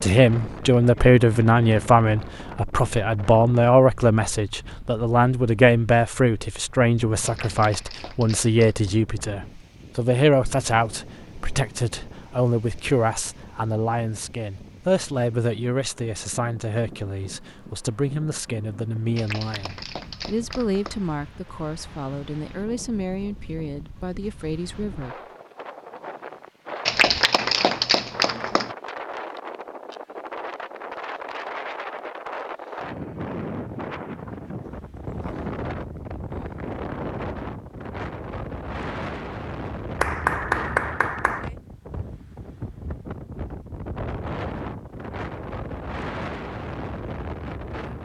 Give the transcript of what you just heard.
to him, during the period of the 9-year famine, a prophet had borne the oracular message that the land would again bear fruit if a stranger was sacrificed once a year to Jupiter. So the hero set out, protected only with cuirass and the lion's skin. First labour that Eurystheus assigned to Hercules was to bring him the skin of the Nemean lion. It is believed to mark the course followed in the early Sumerian period by the Euphrates River.